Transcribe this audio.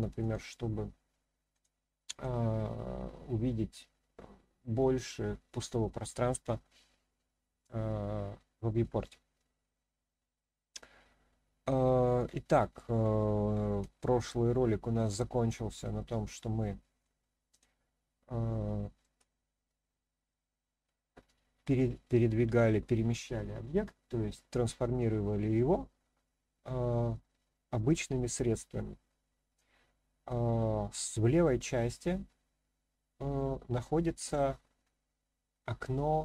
например, чтобы увидеть больше пустого пространства в viewport. Итак, прошлый ролик у нас закончился на том, что мы перемещали объект, то есть трансформировали его обычными средствами. В левой части находится окно